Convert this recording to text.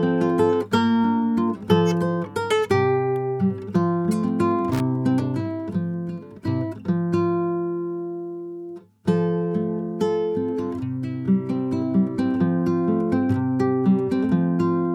(no speech)